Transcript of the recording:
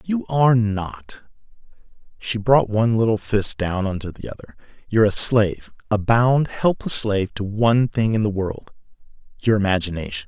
You are not. She brought one little fist down onto the other. You're a slave, a bound, helpless slave to one thing in the world, your imagination.